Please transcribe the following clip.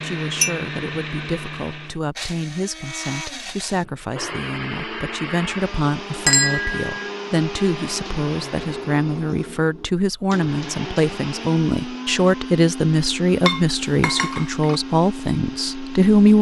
She was sure that it would be difficult to obtain his consent to sacrifice the animal, but she ventured upon a final appeal. Then, too, he supposed that his grandmother referred to his ornaments and playthings only. In short, it is the mystery of mysteries who controls all things, to whom you